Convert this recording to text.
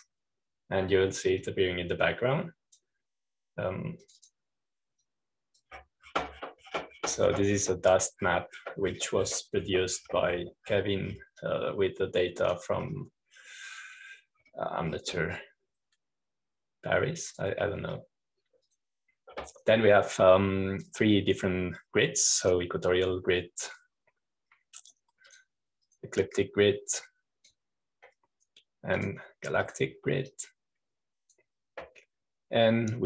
and you will see it appearing in the background. So this is a dust map which was produced by Kevin with the data from, I'm not sure, Paris, I don't know. Then we have 3 different grids, so equatorial grid, ecliptic grid, and galactic grid. And